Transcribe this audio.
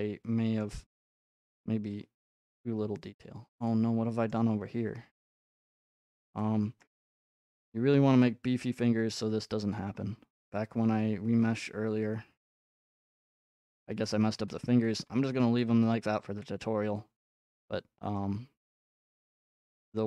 I may have maybe too little detail. Oh no, what have I done over here? You really want to make beefy fingers so this doesn't happen. Back when I remeshed earlier, I guess I messed up the fingers. I'm just going to leave them like that for the tutorial. But the